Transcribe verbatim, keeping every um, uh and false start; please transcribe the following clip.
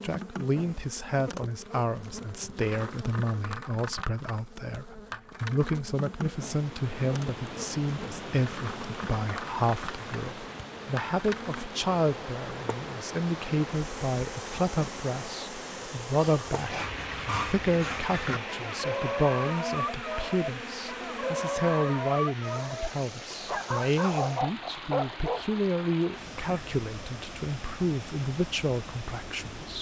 Jack leaned his head on his arms and stared at the money all spread out there, and looking so magnificent to him that it seemed as if it could buy half the world. The habit of childbearing is indicated by a flatter breast, a broader back, and thicker cartilages of the bones of the pubis, necessarily widening the pelvis, may indeed be peculiarly calculated to improve individual complexions.